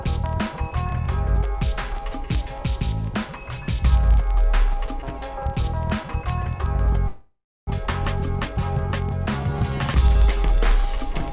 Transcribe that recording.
(no speech)